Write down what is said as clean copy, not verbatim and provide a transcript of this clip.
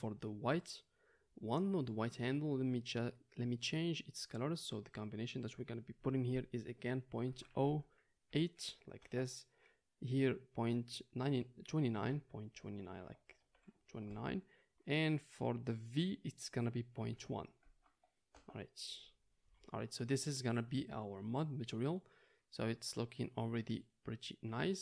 for the white one or the white handle, let me change its color. So the combination that we're going to be putting here is again 0.08 like this, here 0.29 like 29, and for the V it's gonna be 0.1. Alright, so this is gonna be our mud material. So it's looking already pretty nice.